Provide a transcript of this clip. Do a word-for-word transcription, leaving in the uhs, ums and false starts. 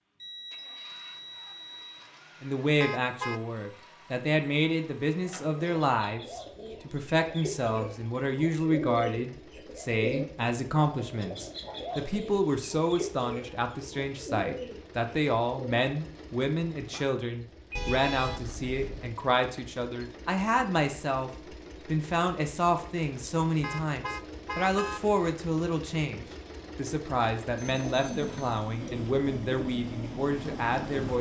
in the way of actual work, that they had made it the business of their lives to perfect themselves in what are usually regarded, say, as accomplishments. The people were so astonished at the strange sight that they all, men, women, and children, ran out to see it and cried to each other, "I had myself been found a soft thing so many times that I looked forward to a little change." The surprise that men left their plowing and women their weaving in order to add their voices